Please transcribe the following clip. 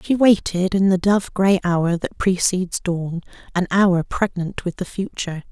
He waited in the dove-grey hour that precedes dawn, an hour pregnant with the future.